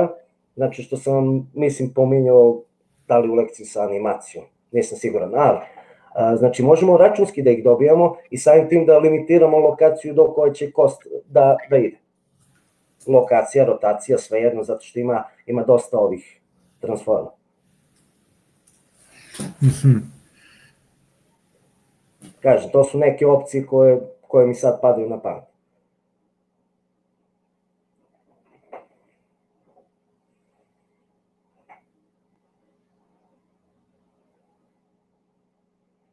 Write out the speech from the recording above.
znači što sam vam, mislim, pominjao da li u lekciji sa animacijom, nisam siguran, ali znači možemo računski da ih dobijamo i samim tim da limitiramo lokaciju do koje će kost da ide. Lokacija, rotacija, svejedno, zato što ima dosta ovih transforma. Kažem, to su neke opcije koje mi sad padaju na pamet.